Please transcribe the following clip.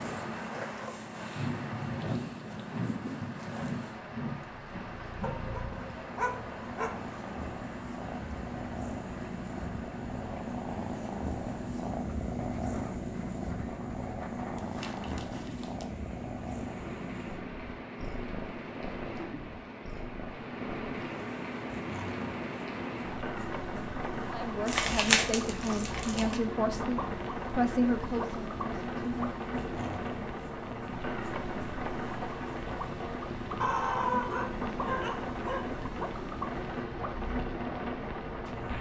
I'm worse at having Stace at home. Nancy forced me, pressing her closer and closer to her.